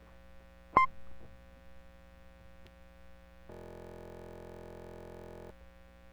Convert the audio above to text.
(no speech)